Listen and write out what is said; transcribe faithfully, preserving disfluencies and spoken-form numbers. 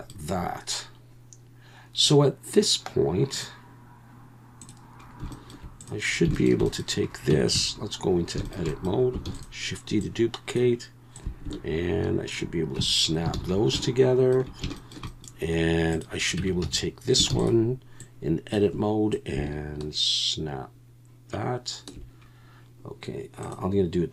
that. So at this point, I should be able to take this. Let's go into edit mode, Shift D to duplicate, and I should be able to snap those together. And I should be able to take this one in edit mode and snap that. Okay, uh, I'm going to do it